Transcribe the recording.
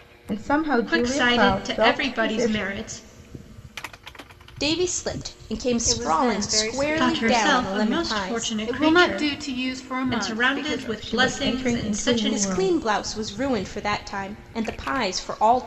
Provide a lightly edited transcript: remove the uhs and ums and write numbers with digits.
And somehow quick-sighted to everybody's merits. Davy slipped and came sprawling squarely down the lemon pies. It will not do to use for a month, and surrounded with blessings and such an his clean blouse was ruined for that time, and the pies for all